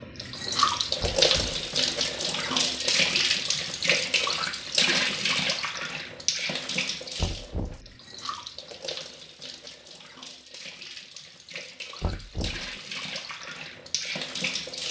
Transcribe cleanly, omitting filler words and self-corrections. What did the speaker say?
(no speech)